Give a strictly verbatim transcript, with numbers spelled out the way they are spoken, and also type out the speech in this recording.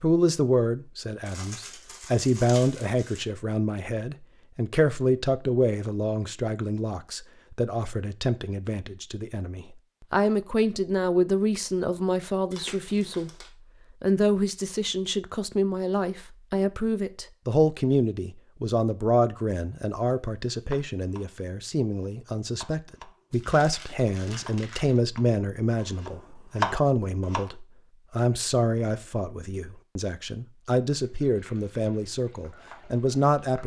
"Fool is the word," said Adams, as he bound a handkerchief round my head and carefully tucked away the long straggling locks that offered a tempting advantage to the enemy. "I am acquainted now with the reason of my father's refusal, and though his decision should cost me my life, I approve it." The whole community was on the broad grin, and our participation in the affair seemingly unsuspected. We clasped hands in the tamest manner imaginable, and Conway mumbled, "I'm sorry I fought with you." Action. I disappeared from the family circle and was not apprehended